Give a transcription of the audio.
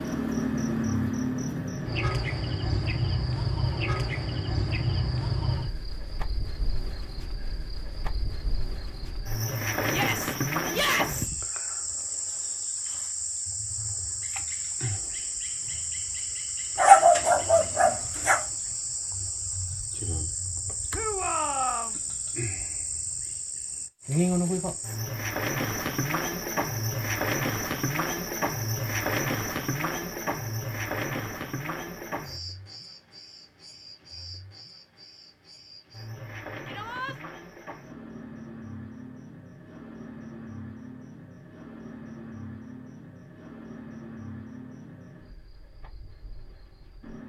Hingon kuwi kok.